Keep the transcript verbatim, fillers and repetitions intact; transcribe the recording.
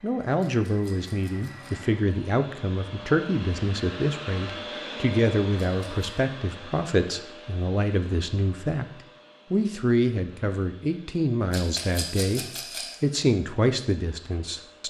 No algebra was needed to figure the outcome of the turkey business at this rate, together with our prospective profits in the light of this new fact. We three had covered eighteen miles that day. It seemed twice the distance